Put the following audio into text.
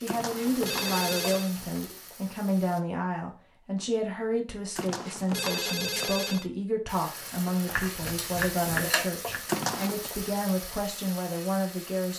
She had alluded to Lila Willington in coming down the aisle, and she had hurried to escape the sensation which broke into eager talk among the people who flooded on out of church, and which began with question whether one of the Garrish